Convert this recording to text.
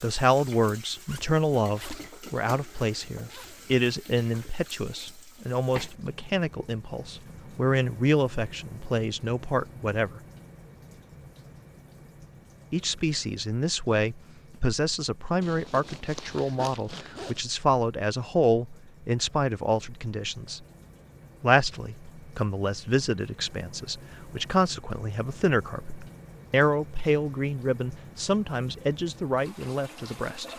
Those hallowed words, maternal love, were out of place here. It is an impetuous, an almost mechanical impulse, wherein real affection plays no part whatever. Each species, in this way, possesses a primary architectural model which is followed as a whole, in spite of altered conditions. Lastly, come the less visited expanses, which consequently have a thinner carpet. Narrow, pale green ribbon sometimes edges the right and left of the breast.